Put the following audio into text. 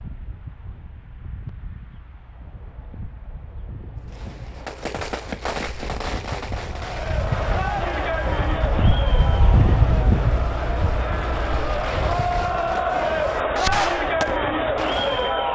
(no speech)